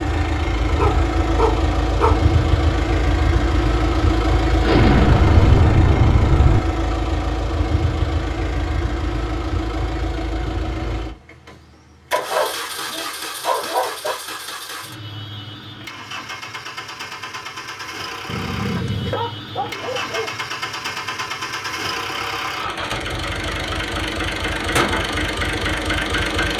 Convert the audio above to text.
(no speech)